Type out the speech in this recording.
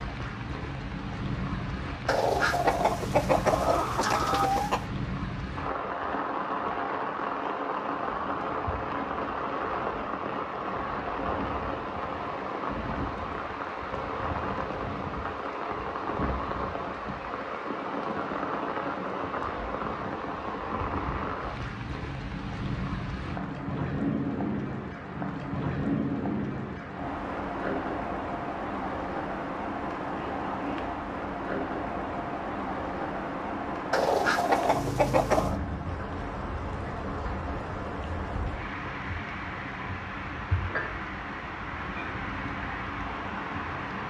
(no speech)